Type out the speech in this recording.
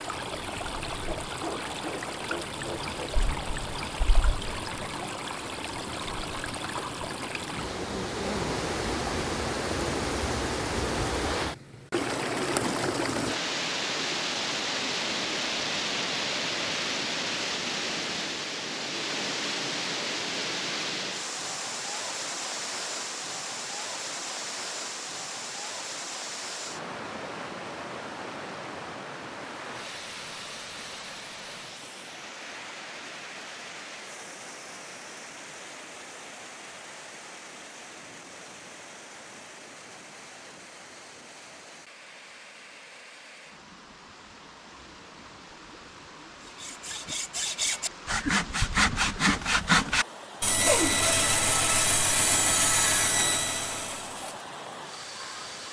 (no speech)